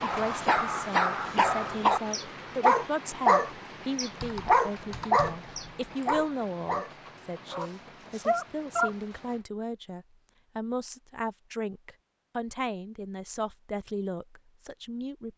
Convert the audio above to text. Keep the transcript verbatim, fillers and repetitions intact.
He braced up his soul, and said to himself that with God's help he would be the earthly keeper. "If you will know all," said she, as he still seemed inclined to urge her, "I must have drink." Contained in their soft deathly look such mute reproach!